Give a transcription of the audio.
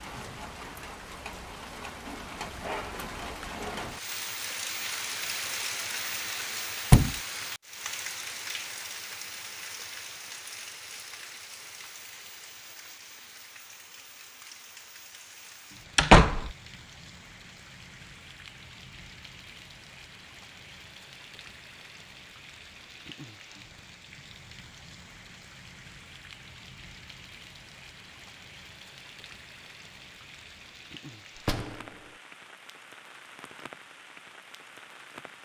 (no speech)